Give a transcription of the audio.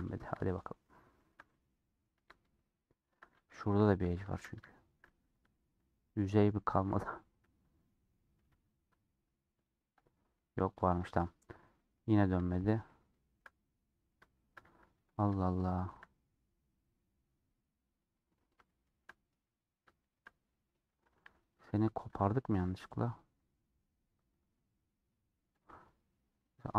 Hadi bakalım. Şurada da bir edge var çünkü. Yüzey bir kalmadı. Yok, varmış, tamam. Yine dönmedi. Allah Allah. Seni kopardık mı yanlışlıkla?